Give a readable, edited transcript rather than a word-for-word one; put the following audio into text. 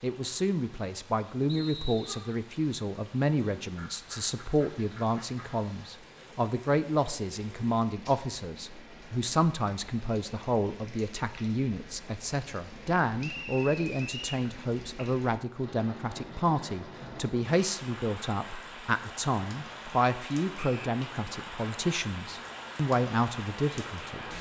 It was soon replaced by gloomy reports of the refusal of many regiments to support the advancing columns, of the great losses in commanding officers, who sometimes composed the whole of the attacking units, etc. Dan already entertained hopes of a radical democratic party to be hastily built up, at the time, by a few pro-democratic politicians, one way out of the difficulty.